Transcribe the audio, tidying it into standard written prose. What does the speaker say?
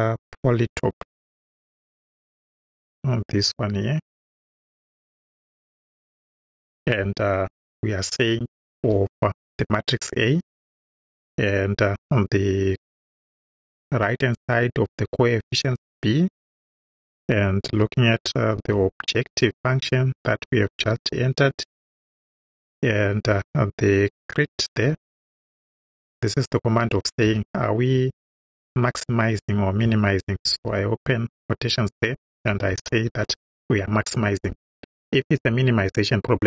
Polytop. This one here. And we are saying of the matrix A, and on the right hand side of the coefficients B, and looking at the objective function that we have just entered, and the crit there. This is the command of saying, are we maximizing or minimizing? So I open quotations there and I say that we are maximizing. If it's a minimization problem,